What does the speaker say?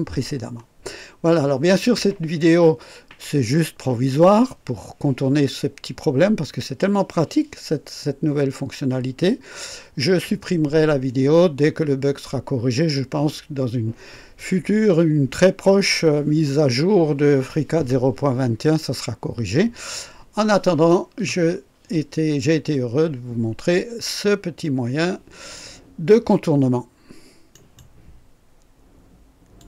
précédemment. Voilà, alors bien sûr cette vidéo c'est juste provisoire pour contourner ce petit problème parce que c'est tellement pratique cette nouvelle fonctionnalité. Je supprimerai la vidéo dès que le bug sera corrigé, je pense dans une future, une très proche mise à jour de FreeCAD 0.21, ça sera corrigé. En attendant, j'ai été heureux de vous montrer ce petit moyen de contournement.